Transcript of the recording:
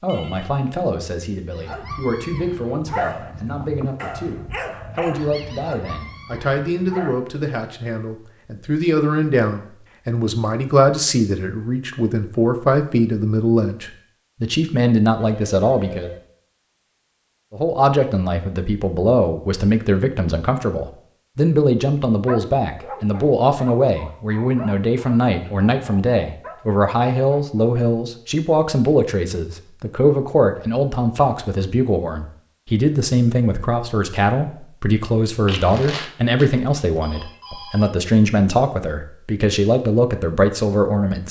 "Oh, my fine fellow," says he to Billy, "you are too big for one sparrow, and not big enough for two. How would you like to die, then?" I tied the end of the rope to the hatch handle, and threw the other end down, and was mighty glad to see that it reached within 4 or 5 feet of the middle ledge. The chief man did not like this at all, because the whole object in life of the people below was to make their victims uncomfortable. Then Billy jumped on the bull's back, and the bull off and away, where you wouldn't know day from night or night from day, over high hills, low hills, sheep walks and bullock traces, the Cove of Cork, and old Tom Fox with his bugle horn. He did the same thing with crops for his cattle, pretty clothes for his daughters, and everything else they wanted, and let the strange men talk with her, because she liked to look at their bright silver ornaments.